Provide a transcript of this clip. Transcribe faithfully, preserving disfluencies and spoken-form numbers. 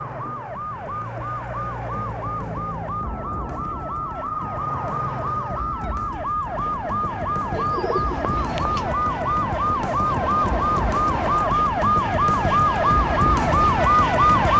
(no speech)